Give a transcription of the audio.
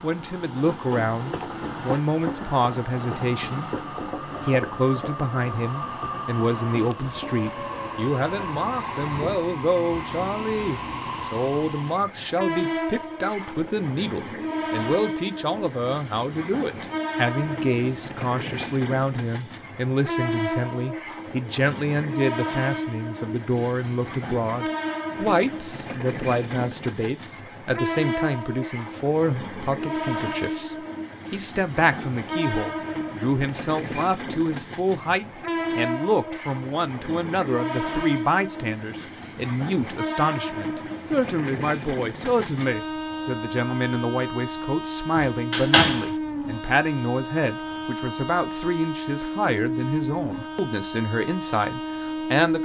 One timid look around, one moment's pause of hesitation, he had closed it behind him, and was in the open street. "You haven't marked them well, though, Charlie, so the marks shall be picked out with a needle, and we'll teach Oliver how to do it." Having gazed cautiously round him, and listened intently, he gently undid the fastenings of the door and looked abroad. "Wipes," replied Master Bates, at the same time producing 4 pocket handkerchiefs. He stepped back from the keyhole, drew himself up to his full height, and looked from one to another of the 3 bystanders in mute astonishment. "Certainly, my boy, certainly," said the gentleman in the white waistcoat, smiling benignly, and patting Noah's head, which was about 3 inches higher than his own. Coldness in her inside, and the